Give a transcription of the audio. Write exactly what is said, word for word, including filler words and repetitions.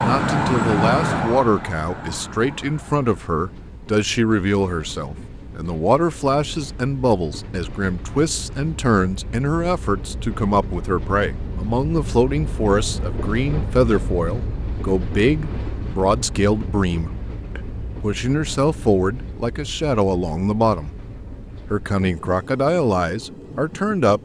Not until the last water cow is straight in front of her does she reveal herself, and the water flashes and bubbles as Grim twists and turns in her efforts to come up with her prey. Among the floating forests of green featherfoil go big, broad-scaled bream, pushing herself forward like a shadow along the bottom. Her cunning crocodile eyes are turned up